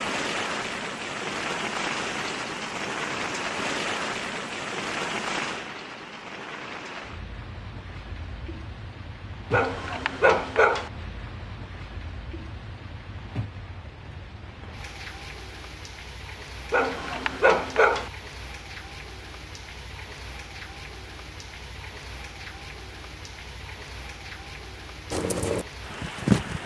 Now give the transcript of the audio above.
(no speech)